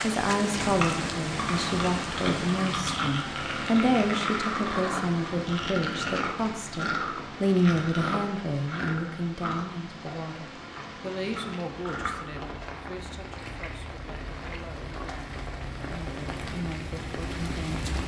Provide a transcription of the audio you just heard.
His eyes followed her as she walked toward the maelstrom, and there she took her place on a wooden bridge that crossed it, leaning over the handrail and looking down into the water. Well, I even more gorgeous than ever. First chapter first.